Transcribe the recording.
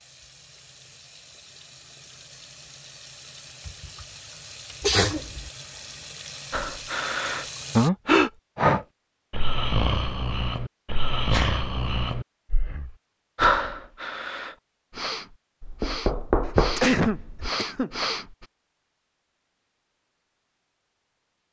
Huh?